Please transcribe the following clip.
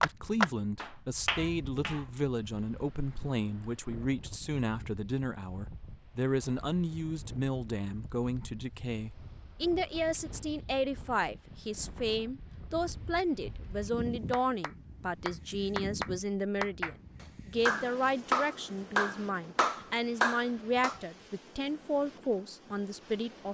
At Cleveland, a staid little village on an open plain which we reached soon after the dinner hour, there is an unused mill dam going to decay. In the year 1685, his fame, though splendid, was only dawning, but his genius was in the meridian, gave the right direction to his mind, and his mind reacted with tenfold force on the spirit of